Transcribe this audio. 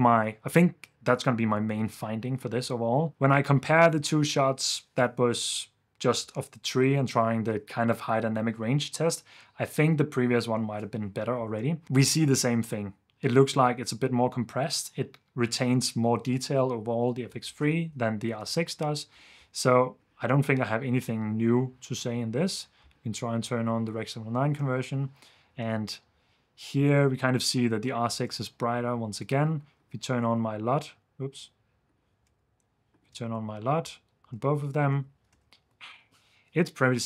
I think that's going to be my main finding for this overall. When I compare the two shots that was just off the tree and trying the kind of high dynamic range test, I think the previous one might have been better already. We see the same thing. It looks like it's a bit more compressed. It retains more detail overall, the FX3, than the R6 does. So I don't think I have anything new to say in this. We can try and turn on the Rec. 709 conversion. And here we kind of see that the R6 is brighter once again. If you turn on my LUT, turn on my LUT on both of them, it's pretty